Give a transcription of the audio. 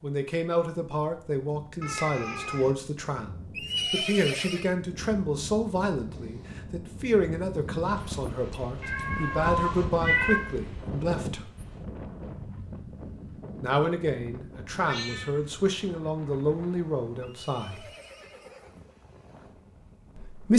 When they came out of the park, they walked in silence towards the tram. But here she began to tremble so violently that, fearing another collapse on her part, he bade her goodbye quickly and left her. Now and again, a tram was heard swishing along the lonely road outside.